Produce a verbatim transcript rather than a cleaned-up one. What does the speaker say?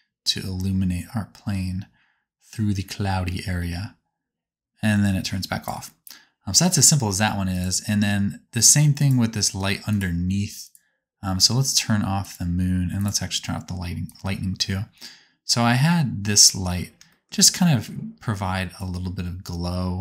to illuminate our plane through the cloudy area. And then it turns back off. Um, so that's as simple as that one is. And then the same thing with this light underneath. Um, so let's turn off the moon and let's actually turn off the lighting, lightning too. So I had this light just kind of provide a little bit of glow